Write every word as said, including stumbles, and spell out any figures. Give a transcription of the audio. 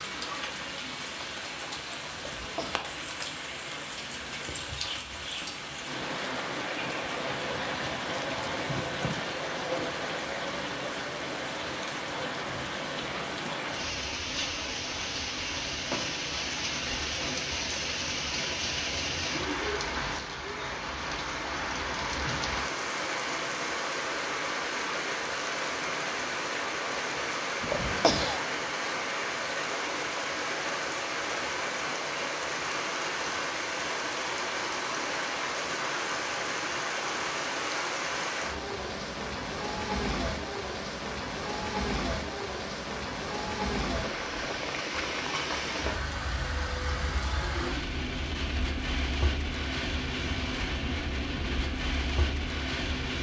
(no speech)